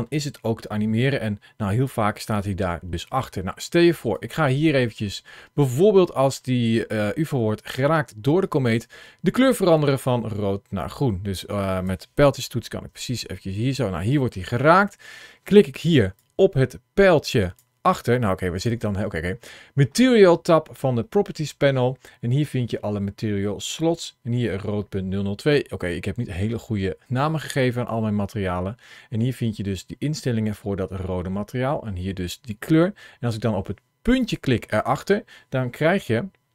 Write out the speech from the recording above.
is het ook te animeren. En nou, heel vaak staat hij daar dus achter. Nou, stel je voor, ik ga hier eventjes, bijvoorbeeld als die UFO wordt geraakt door de komeet, de kleur veranderen van rood naar groen. Dus met pijltjestoets kan ik precies eventjes hier zo. Nou, hier wordt hij geraakt. Klik ik hier op het pijltje achter. Nou, oké, waar zit ik dan? Oké. Material tab van de Properties panel. En hier vind je alle material slots. En hier rood.002. Oké, ik heb niet hele goede namen gegeven aan al mijn materialen. En hier vind je dus die instellingen voor dat rode materiaal. En hier dus die kleur. En als ik dan op het puntje klik erachter, dan krijg je